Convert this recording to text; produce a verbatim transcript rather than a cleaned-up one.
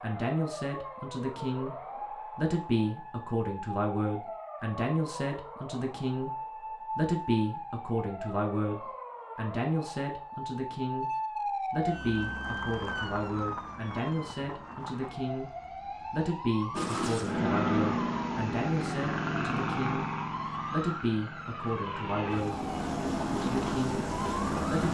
And Daniel said unto the king, Let it be according to thy word. And Daniel said unto the king, Let it be according to thy word. And Daniel said unto the king, Let it be according to thy word. And Daniel said unto the king, Let it be according to thy word. And Daniel said unto the king, Let it be according to thy word. To the king, let it